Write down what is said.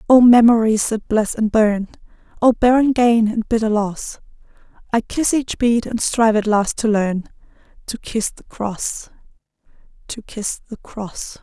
O memories that bless and burn, O barren gain and bitter loss, I kiss each bead and strive at last to learn to kiss the cross, to kiss the cross.